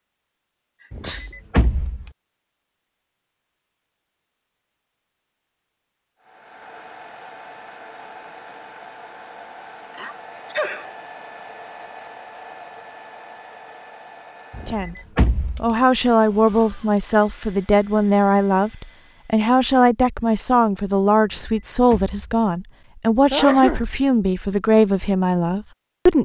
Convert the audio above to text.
10. Oh, how shall I warble myself for the dead one there I loved? And how shall I deck my song for the large sweet soul that has gone? And what shall my perfume be for the grave of him I love?